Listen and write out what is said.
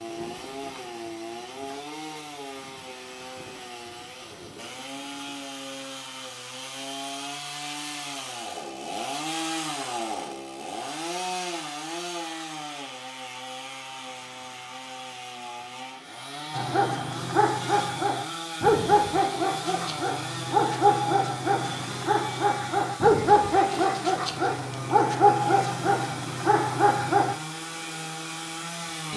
(no speech)